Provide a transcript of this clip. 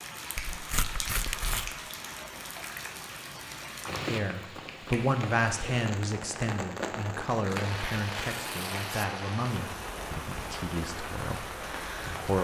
Here, the one vast hand was extended, in color and apparent texture like that of a mummy. TV's terrible.